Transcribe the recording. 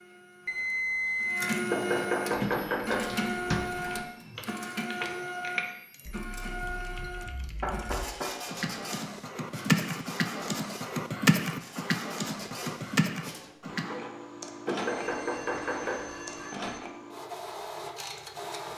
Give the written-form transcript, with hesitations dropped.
(no speech)